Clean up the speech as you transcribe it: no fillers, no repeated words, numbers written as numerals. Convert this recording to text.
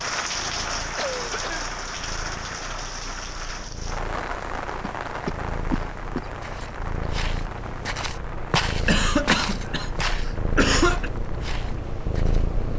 (no speech)